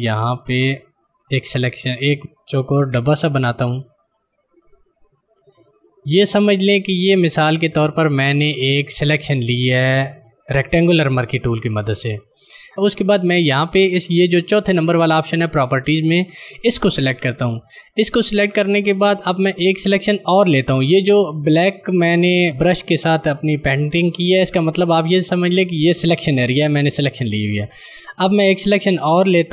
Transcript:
यहाँ पे एक चौकोर डब्बा सा बनाता हूँ। ये समझ लें कि ये मिसाल के तौर पर मैंने एक सिलेक्शन ली है रेक्टेंगुलर मर्की टूल की मदद से। उसके बाद मैं यहाँ पे ये जो चौथे नंबर वाला ऑप्शन है प्रॉपर्टीज़ में, इसको सिलेक्ट करता हूँ। इसको सिलेक्ट करने के बाद अब मैं एक सिलेक्शन और लेता हूँ। ये जो ब्लैक मैंने ब्रश के साथ अपनी पेंटिंग की है, इसका मतलब आप ये समझ लें कि ये सिलेक्शन एरिया है, मैंने सिलेक्शन ली हुई है। अब मैं एक सिलेक्शन और लेता